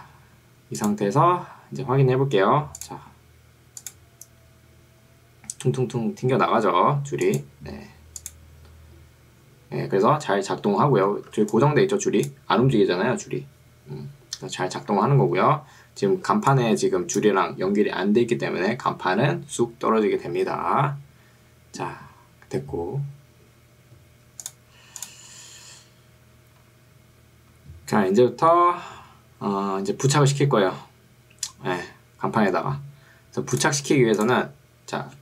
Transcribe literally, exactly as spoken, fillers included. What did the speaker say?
이 상태에서 이제 확인해 볼게요. 자, 퉁퉁퉁 튕겨 나가죠, 줄이. 네. 네, 그래서 잘 작동하고요. 저기 고정돼 있죠, 줄이. 안 움직이잖아요, 줄이. 음, 잘 작동하는 거고요. 지금 간판에 지금 줄이랑 연결이 안 돼 있기 때문에 간판은 쑥 떨어지게 됩니다. 자, 됐고. 자, 이제부터 어, 이제 부착을 시킬 거예요. 네, 간판에다가. 그래서 부착시키기 위해서는 자,